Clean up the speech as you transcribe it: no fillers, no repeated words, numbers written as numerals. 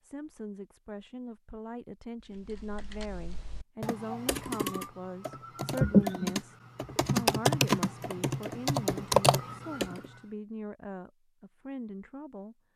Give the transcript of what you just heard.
Simpson's expression of polite attention did not vary, and his only comment was, "Certainly, miss." How hard it must be for anyone to look so much to be near a friend in trouble.